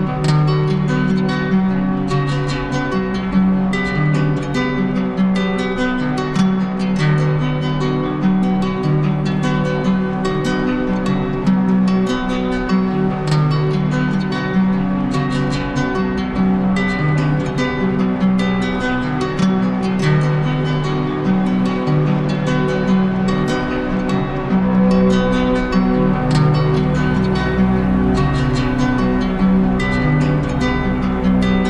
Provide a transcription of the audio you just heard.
(no speech)